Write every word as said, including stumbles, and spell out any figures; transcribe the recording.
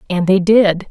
And they did.